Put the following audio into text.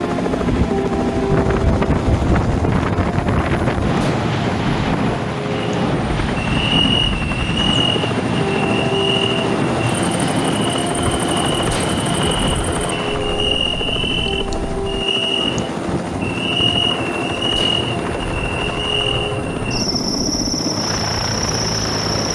(no speech)